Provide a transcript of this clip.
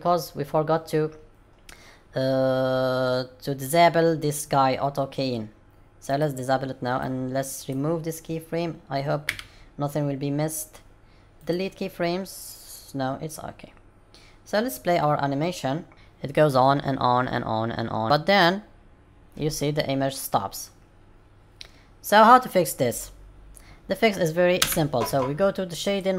because we forgot to disable this guy auto keying. So let's disable it now, and let's remove this keyframe. I hope nothing will be missed. Delete keyframes. No, it's okay. So let's play our animation. It goes on and on and on and on, but then you see the image stops. So how to fix this? The fix is very simple. So we go to the shading